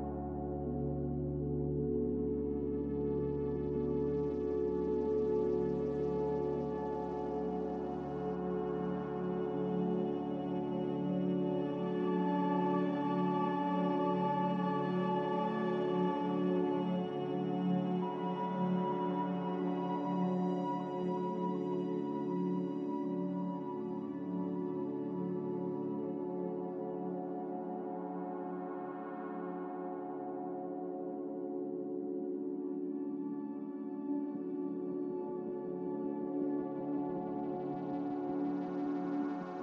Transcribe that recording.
(no speech)